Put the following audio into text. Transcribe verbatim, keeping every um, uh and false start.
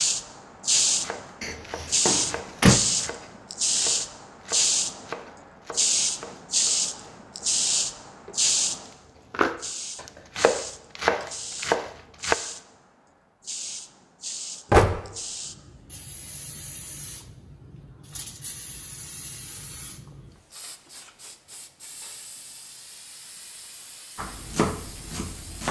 (no speech)